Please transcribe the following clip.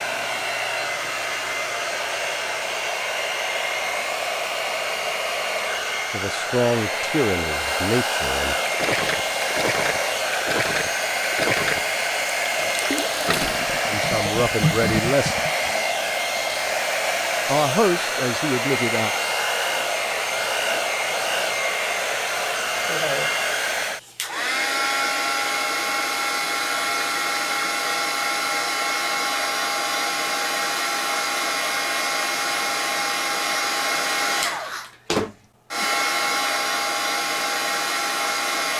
With a strong tyranny of nature and some rough and ready lesson. Our host, as he admitted up.